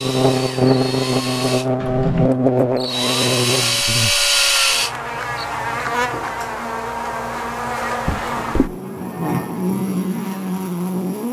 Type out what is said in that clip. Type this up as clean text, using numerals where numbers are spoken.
(no speech)